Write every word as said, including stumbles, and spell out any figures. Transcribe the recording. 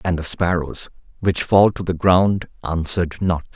And the sparrows which fall to the ground answered not.